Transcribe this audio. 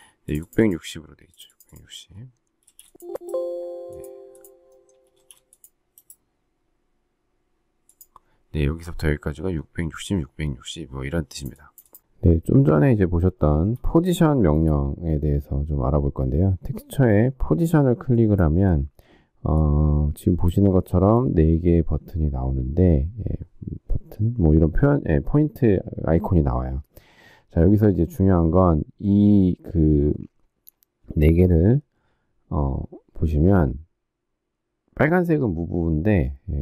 네, 660으로 돼 있죠. 660. 네. 네, 여기서부터 여기까지가 660, 660 뭐 이런 뜻입니다. 네, 좀 전에 이제 보셨던 포지션 명령에 대해서 좀 알아볼 건데요. 텍스처에 포지션을 클릭을 하면 지금 보시는 것처럼 4개의 버튼이 나오는데, 버튼 뭐 이런 표현, 포인트 아이콘이 나와요. 자, 여기서 이제 중요한 건 이 그 4개를 보시면 빨간색은 무브인데